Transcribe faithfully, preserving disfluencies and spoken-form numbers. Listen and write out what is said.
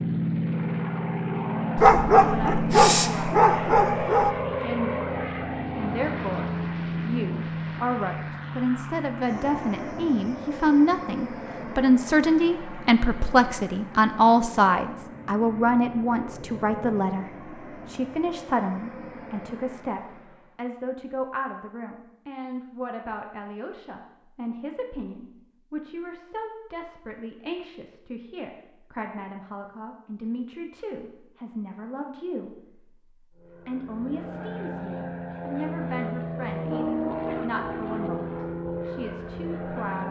And therefore, you are right. But instead of a definite aim, he found nothing but uncertainty and perplexity on all sides. I will run at once to write the letter. She finished suddenly and took a step as though to go out of the room. And what about Alyosha and his opinion, which you were so desperately anxious to hear? Cried Madame Holikov. And Dmitri, too, has never loved you, and only esteems you, and never been her friend either, not for one moment. She is too proud